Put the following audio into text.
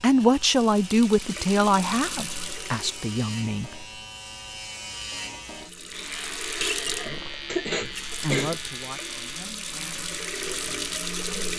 "And what shall I do with the tail I have?" asked the young mink. I love to watch them.